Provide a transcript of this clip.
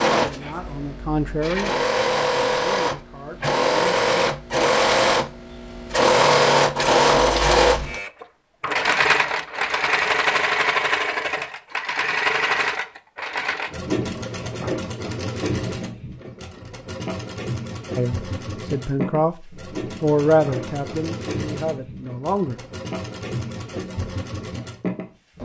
Or not, on the contrary. Card. Said Pencroft, or rather, Captain, you have it no longer.